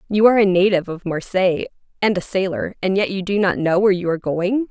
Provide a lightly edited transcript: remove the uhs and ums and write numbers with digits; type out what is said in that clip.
You are a native of Marseille and a sailor, and yet you do not know where you are going?